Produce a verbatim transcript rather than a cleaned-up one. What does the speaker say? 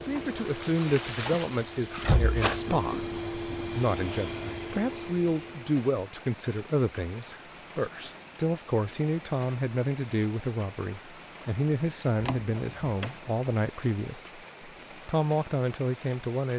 safer to assume that the development is higher in spots, not in general. Perhaps we'll do well to consider other things first. Still, of course, he knew Tom had nothing to do with the robbery, and he knew his son had been at home all the night previous. Tom walked on until he came to one edge